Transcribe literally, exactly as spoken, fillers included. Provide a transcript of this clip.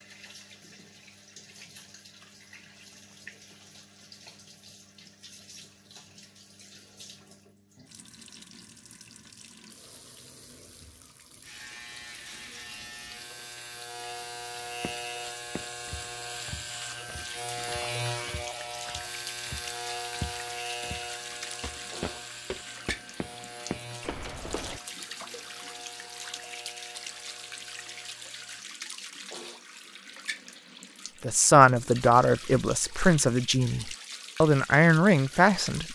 The son of the daughter of Iblis, prince of the genii, held an iron ring fastened